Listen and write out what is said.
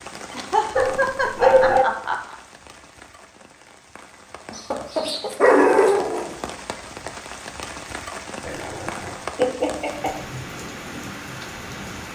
(no speech)